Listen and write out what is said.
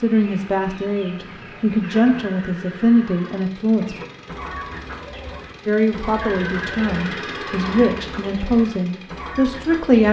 Considering his vast age, in conjunction with his affinity and influence, very properly determined, is rich and imposing, though strictly